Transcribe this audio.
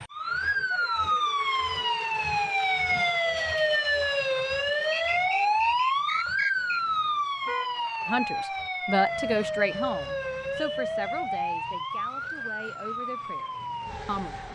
Hunters, but to go straight home. So for several days, they galloped away over the prairie.